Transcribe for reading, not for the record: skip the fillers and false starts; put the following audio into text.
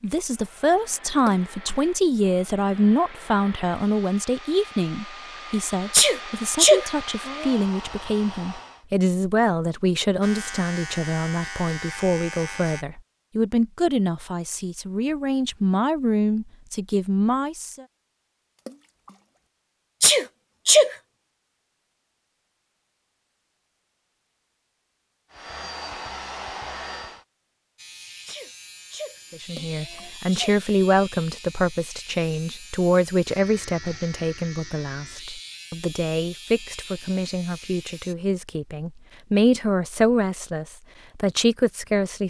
This is the first time for 20 years that I've not found her on a Wednesday evening, he said, with a sudden touch of feeling which became him. It is as well that we should understand each other on that point before we go further. You had been good enough, I see, to rearrange my room, to give my... here, and cheerfully welcomed the purposed change, towards which every step had been taken but the last. Of the day, fixed for committing her future to his keeping, made her so restless that she could scarcely